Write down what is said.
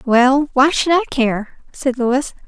"Well, why should I care?" said Lois.